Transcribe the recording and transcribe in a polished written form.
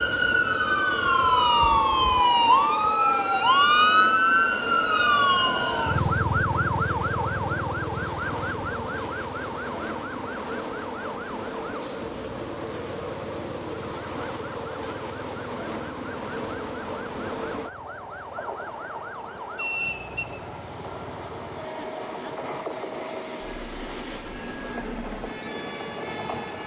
(no speech)